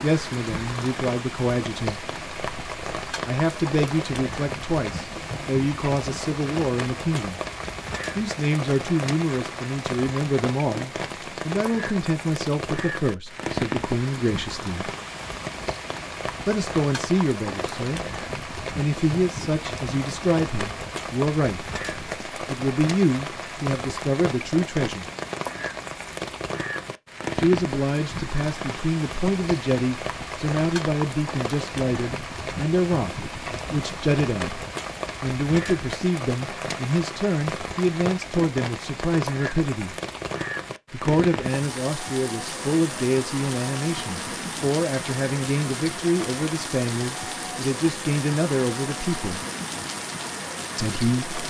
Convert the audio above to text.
Yes, madame, replied the coadjutor. I have to beg you to reflect twice, ere you cause a civil war in the kingdom. These names are too numerous for me to remember them all, and I will content myself with the first, said the queen graciously. Let us go and see your beggar, sir, and if he is such as you describe him, you are right. It will be you who have discovered the true treasure. She was obliged to pass between the point of the jetty, surrounded by a beacon just lighted, and a rock, which jutted out. When De Winter perceived them, in his turn he advanced toward them with surprising rapidity. The court of Anne of Austria was full of gaiety and animation, for after having gained a victory over the Spaniards, it had just gained another over the people. Said he,